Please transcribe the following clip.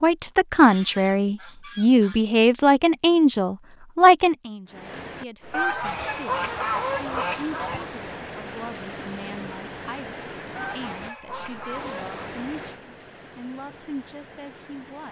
Quite to the contrary. You behaved like an angel. Like an angel. He had fancied, too, that she was incapable of loving a man like Ivan, and that she did love Dmitri, and loved him just as he was.